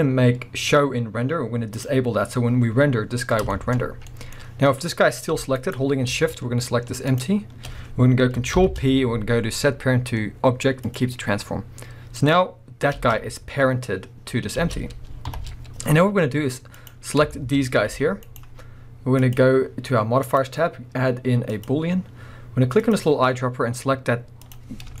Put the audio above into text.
make show in render. We're going to disable that, so when we render, this guy won't render. Now if this guy is still selected, holding in shift, we're going to select this empty. We're going to go Control P, we're going to go to set parent to object and keep the transform. So now that guy is parented to this empty. And now what we're going to do is select these guys here. We're going to go to our modifiers tab, add in a boolean. We're going to click on this little eyedropper and select that